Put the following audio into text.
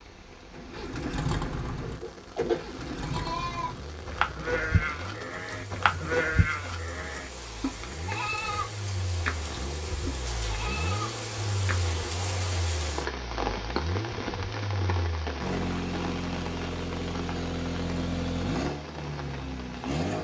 (no speech)